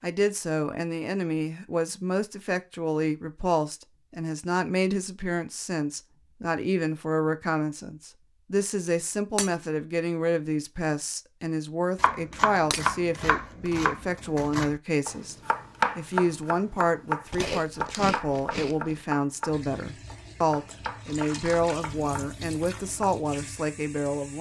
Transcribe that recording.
I did so, and the enemy was most effectually repulsed, and has not made his appearance since, not even for a reconnaissance. This is a simple method of getting rid of these pests, and is worth a trial to see if it be effectual in other cases. If used 1 part with 3 parts of charcoal, it will be found still better. Salt in a barrel of water, and with the salt water slake a barrel of